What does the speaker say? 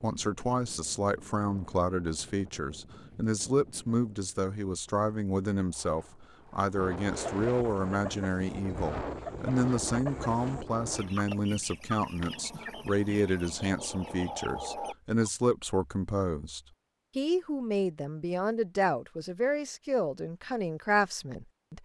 Once or twice a slight frown clouded his features, and his lips moved as though he was striving within himself, either against real or imaginary evil, and then the same calm, placid manliness of countenance radiated his handsome features, and his lips were composed. He who made them beyond a doubt was a very skilled and cunning craftsman,